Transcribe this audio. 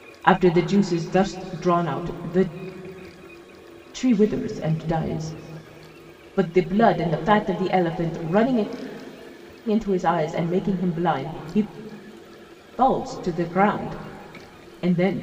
After the juice is thus drawn out, the tree withers and dies. But the blood and the fat of the elephant running into his eyes and making him blind, he falls to the ground. And then